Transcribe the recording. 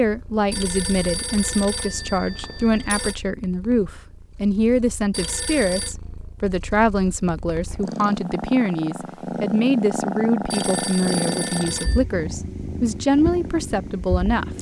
Here, light was admitted and smoke discharged through an aperture in the roof, and here the scent of spirits, for the traveling smugglers who haunted the Pyrenees had made this rude people familiar with the use of liquors, was generally perceptible enough